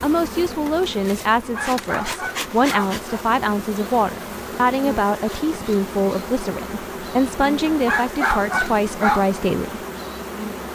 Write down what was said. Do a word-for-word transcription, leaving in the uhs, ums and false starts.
A most useful lotion is acid sulfurous, one ounce to five ounces of water, adding about a teaspoonful of glycerin, and sponging the affected parts twice or thrice daily.